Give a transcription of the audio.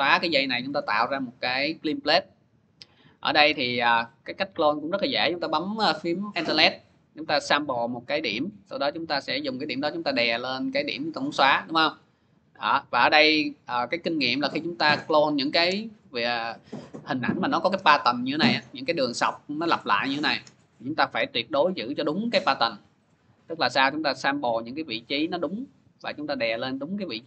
phá cái dây này chúng ta tạo ra một cái clean plate. Ở đây thì cái cách clone cũng rất là dễ, chúng ta bấm phím Enter LED, chúng ta sample một cái điểm, sau đó chúng ta sẽ dùng cái điểm đó chúng ta đè lên cái điểm chúng ta muốn xóa, đúng không? Đó. Và ở đây cái kinh nghiệm là khi chúng ta clone những cái hình ảnh mà nó có cái pattern như thế này, những cái đường sọc nó lặp lại như thế này, chúng ta phải tuyệt đối giữ cho đúng cái pattern. Tức là sao? Chúng ta sample những cái vị trí nó đúng và chúng ta đè lên đúng cái vị